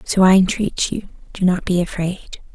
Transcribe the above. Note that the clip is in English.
So I entreat you, do not be afraid.